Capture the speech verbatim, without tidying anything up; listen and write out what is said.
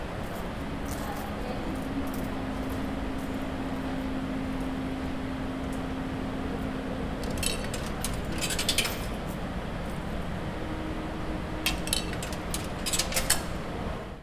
(no speech)